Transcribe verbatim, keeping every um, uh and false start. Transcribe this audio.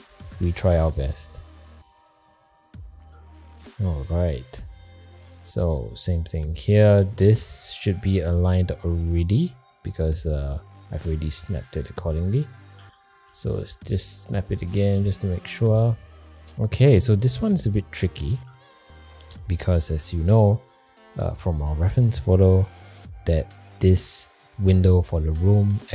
we try our best. Alright, so same thing here. This should be aligned already because uh, I've already snapped it accordingly. So let's just snap it again just to make sure. Okay, so this one is a bit tricky because, as you know uh, from our reference photo, that this window for the room